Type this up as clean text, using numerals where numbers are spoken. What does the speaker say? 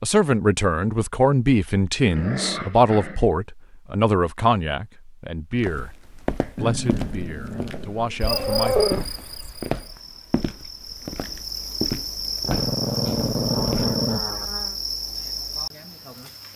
A servant returned with corned beef in tins, a bottle of port, another of cognac, and beer. Blessed beer, to wash out from my...